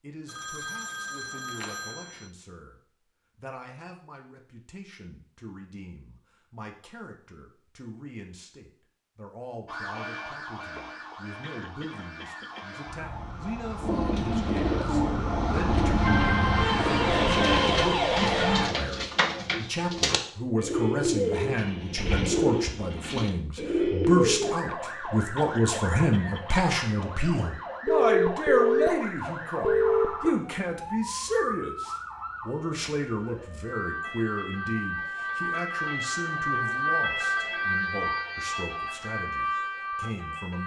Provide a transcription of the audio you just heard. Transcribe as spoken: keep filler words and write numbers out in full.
It is perhaps within your recollection, sir, that I have my reputation to redeem, my character to reinstate. They're all private property, with no building restrictions attached. Xena followed his gaze, then turned. The chaplain, who was caressing the hand which had been scorched by the flames, burst out with what was for him a passionate appeal. "My dear lady," he cried, "you can't be serious." Warder Slater looked very queer indeed. He actually seemed to have lost in bulk or stroke of strategy. Came from a